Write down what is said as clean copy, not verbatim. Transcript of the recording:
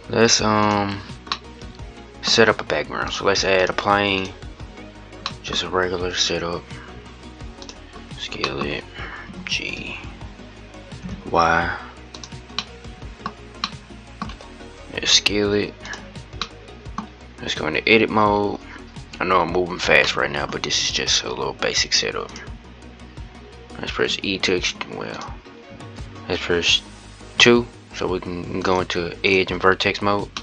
Let's set up a background. So let's add a plane, just a regular setup. Scale it G, Y. Let's scale it. Let's go into edit mode. I know I'm moving fast right now, but this is just a little basic setup. Let's press E to let's press 2 so we can go into edge and vertex mode.